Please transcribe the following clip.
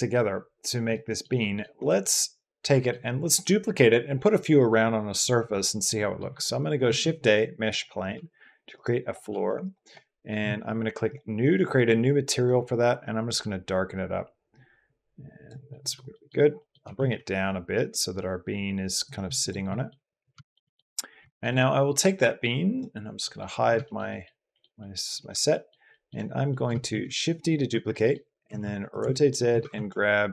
together to make this bean. Let's take it and let's duplicate it and put a few around on a surface and see how it looks. So I'm going to go Shift-A, Mesh Plane to create a floor. And I'm going to click New to create a new material for that. And I'm just going to darken it up. And that's really good. I'll bring it down a bit so that our bean is kind of sitting on it. And now I will take that bean and I'm just going to hide my set. And I'm going to Shift-D to duplicate and then Rotate Z and grab